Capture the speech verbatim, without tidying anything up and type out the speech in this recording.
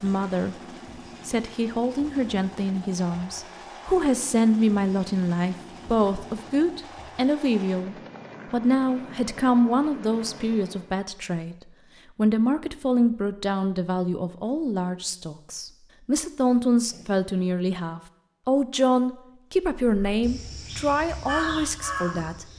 "Mother," said he, holding her gently in his arms, "who has sent me my lot in life, both of good and of evil?" But now had come one of those periods of bad trade, when the market falling brought down the value of all large stocks. Mister Thornton's fell to nearly half. "Oh, John, keep up your name. Try all risks for that.